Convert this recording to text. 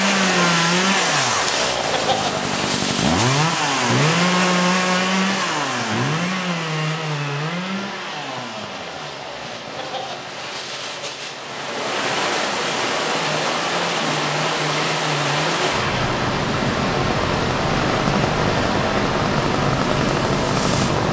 (no speech)